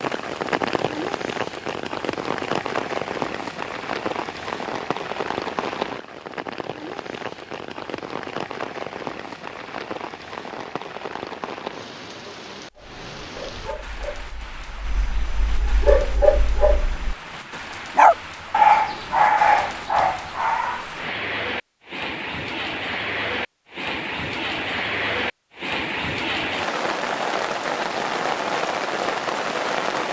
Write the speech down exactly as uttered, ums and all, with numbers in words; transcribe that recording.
(no speech)